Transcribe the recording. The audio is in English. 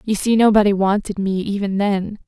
You see, nobody wanted me even then.